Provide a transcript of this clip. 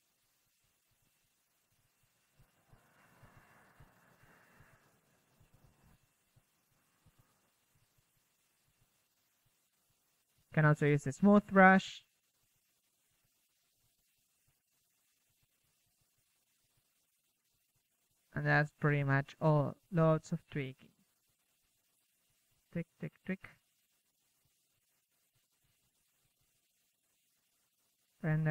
Can also use a smooth brush. And that's pretty much all. Lots of tweaking. Tick, tick, tick. And